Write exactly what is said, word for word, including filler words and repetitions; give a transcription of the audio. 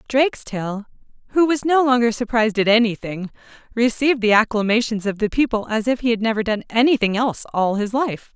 Drakestail, who was no longer surprised at anything, received the acclamations of the people as if he had never done anything else all his life.